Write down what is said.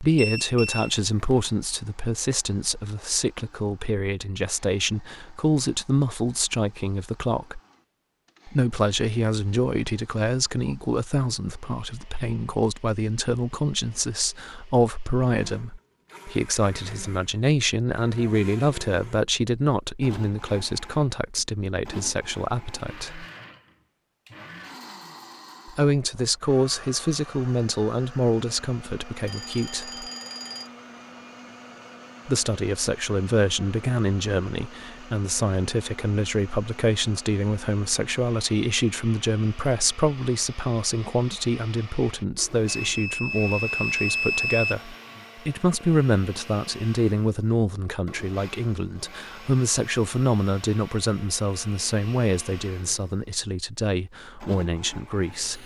Beard, who attaches importance to the persistence of a cyclical period in gestation, calls it the muffled striking of the clock. No pleasure he has enjoyed, he declares, can equal 1,000th part of the pain caused by the internal consciousness of pariahdom. He excited his imagination, and he really loved her, but she did not, even in the closest contact, stimulate his sexual appetite. Owing to this cause, his physical, mental, and moral discomfort became acute. The study of sexual inversion began in Germany, and the scientific and literary publications dealing with homosexuality issued from the German press probably surpass in quantity and importance those issued from all other countries put together. It must be remembered that, in dealing with a northern country like England, homosexual phenomena did not present themselves in the same way as they do in southern Italy today, or in ancient Greece.